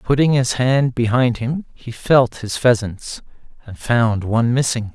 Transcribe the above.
Putting his hand behind him, he felt his pheasants, and found one missing.